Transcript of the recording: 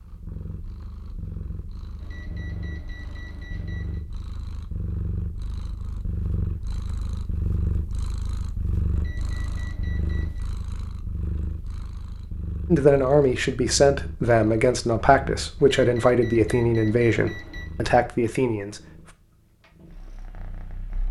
That an army should be sent them against Naupactus, which had invited the Athenian invasion, attacked the Athenians,